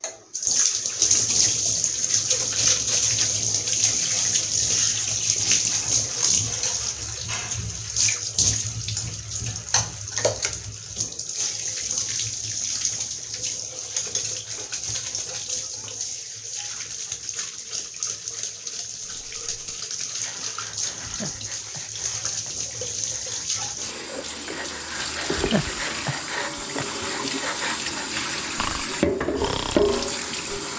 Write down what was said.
(no speech)